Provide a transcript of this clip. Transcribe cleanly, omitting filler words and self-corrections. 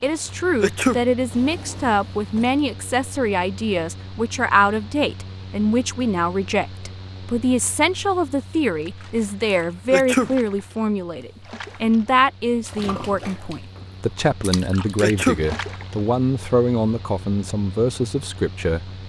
It is true that it is mixed up with many accessory ideas which are out of date and which we now reject. But the essential of the theory is there very clearly formulated, and that is the important point. The chaplain and the gravedigger, the one throwing on the coffin some verses of scripture,